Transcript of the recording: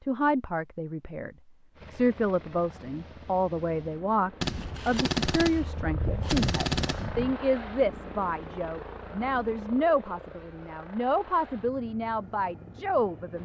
To Hyde Park they repaired, Sir Philip boasting, all the way they walked, of the superior strength of his head. "Thing is this, by Jove! Now there's no possibility now, by Jove, of him